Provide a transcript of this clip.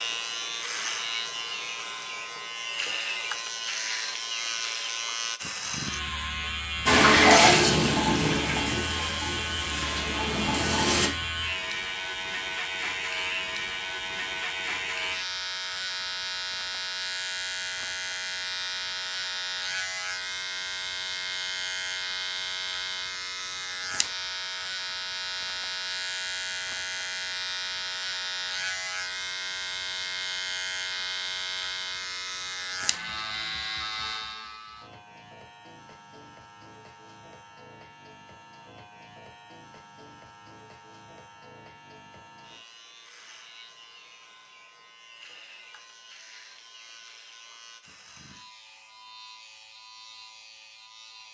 (no speech)